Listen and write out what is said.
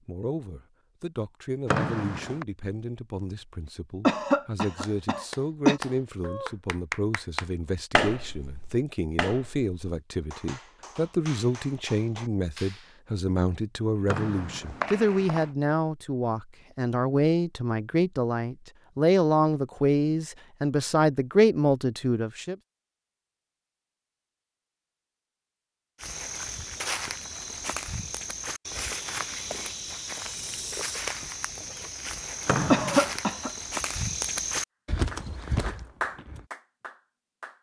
Moreover, the doctrine of evolution dependent upon this principle has exerted so great an influence upon the process of investigation and thinking in all fields of activity that the resulting change in method has amounted to a revolution. Thither we had now to walk, and our way, to my great delight, lay along the quays and beside the great multitude of ships.